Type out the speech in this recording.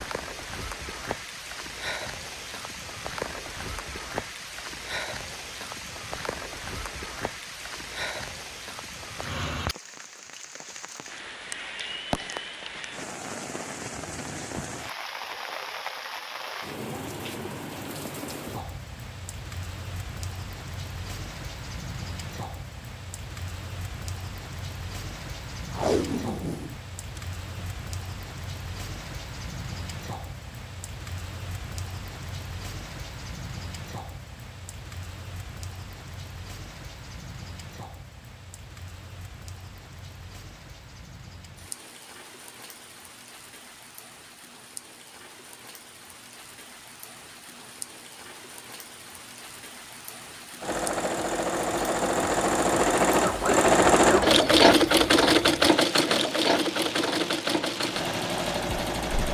(no speech)